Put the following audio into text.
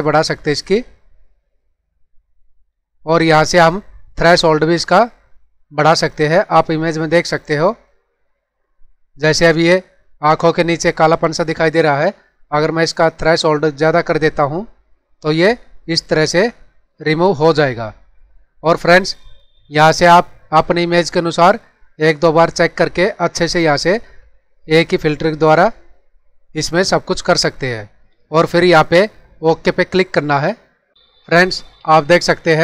बढ़ा सकते हैं इसकी, और यहाँ से हम थ्रेशोल्ड भी इसका बढ़ा सकते हैं। आप इमेज में देख सकते हो जैसे अभी ये आँखों के नीचे कालापन सा दिखाई दे रहा है। अगर मैं इसका थ्रेशोल्ड ज़्यादा कर देता हूँ तो ये इस तरह से रिमूव हो जाएगा। और फ्रेंड्स यहाँ से आप अपनी इमेज के अनुसार 1-2 बार चेक करके अच्छे से यहाँ से एक ही फिल्टर द्वारा इसमें सब कुछ कर सकते हैं। और फिर यहाँ पे ओके पे क्लिक करना है। फ्रेंड्स आप देख सकते हैं